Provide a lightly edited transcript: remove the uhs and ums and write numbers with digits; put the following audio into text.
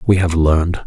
we have learned